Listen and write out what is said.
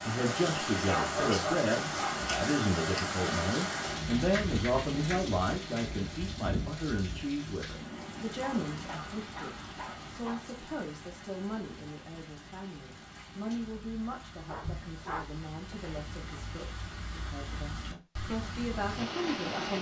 You have just begun. For a bread, that isn't a difficult matter. And then, as often as I like, I can eat my butter and cheese with it. The Germans are hopeful, so I suppose there's still money in the Erwin family. Money will do much to help reconcile the man to the loss of his foot, replied the Master. Must be about 100 upon